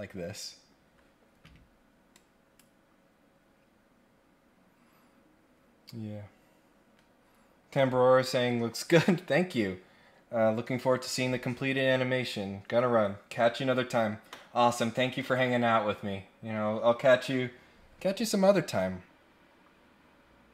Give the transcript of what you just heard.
like this. Yeah. Tamborora saying looks good. Thank you. Looking forward to seeing the completed animation. Gonna run. Catch you another time. Awesome. Thank you for hanging out with me. You know, I'll catch you some other time.